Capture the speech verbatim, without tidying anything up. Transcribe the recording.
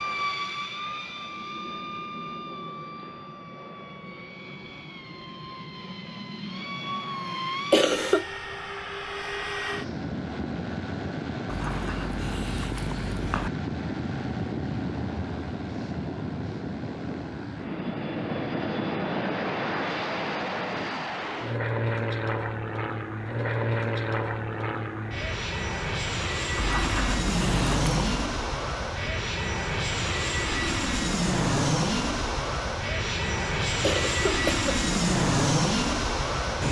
(no speech)